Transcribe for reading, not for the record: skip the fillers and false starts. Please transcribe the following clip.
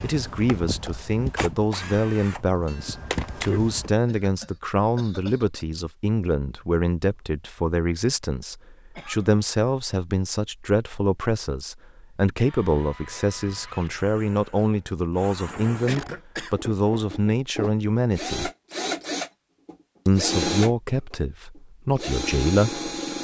It is grievous to think that those valiant barons, to whose stand against the crown the liberties of England were indebted for their existence, should themselves have been such dreadful oppressors, and capable of excesses contrary not only to the laws of England, but to those of nature and humanity. Of your captive, not your jailer.